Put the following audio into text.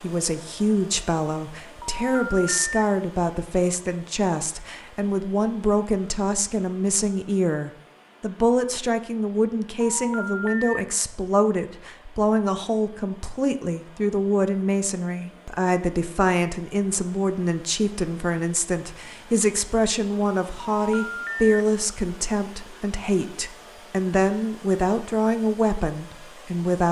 He was a huge fellow, terribly scarred about the face and chest, and with one broken tusk and a missing ear. The bullet striking the wooden casing of the window exploded, blowing a hole completely through the wood and masonry. I eyed the defiant and insubordinate chieftain for an instant, his expression one of haughty, fearless contempt and hate. And then, without drawing a weapon, and without